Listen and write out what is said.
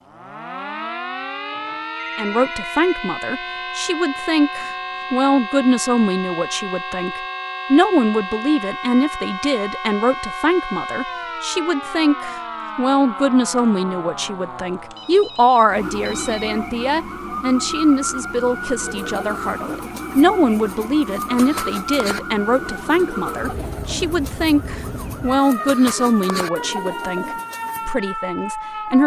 and wrote to thank Mother, she would think, well, goodness only knew what she would think. No one would believe it, and if they did and wrote to thank Mother, she would think, well, goodness only knew what she would think. "You are a dear," said Anthea, and she and Mrs. Biddle kissed each other heartily. No one would believe it, and if they did and wrote to thank Mother, she would think, well, goodness only knew what she would think. Pretty things, and her